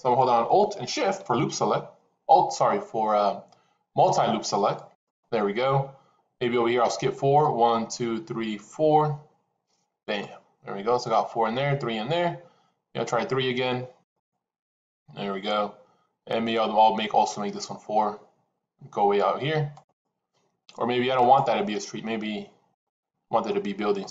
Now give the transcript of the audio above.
So I'm going to hold down Alt and Shift for loop select. For multi-loop select. There we go. Maybe over here I'll skip 4. 1, 2, 3, 4. Bam. There we go. So I got 4 in there, 3 in there. I'll try 3 again. There we go. And maybe I'll also make this one 4. Go way out here. Or maybe I don't want that to be a street. Maybe I want that to be buildings.